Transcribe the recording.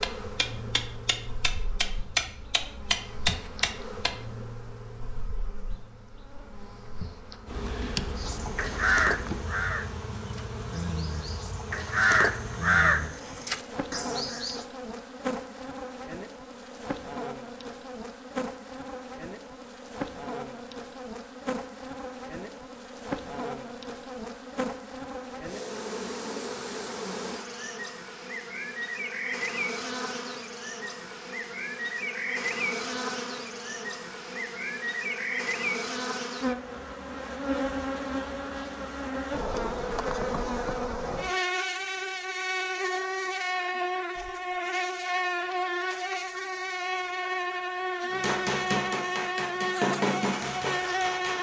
(no speech)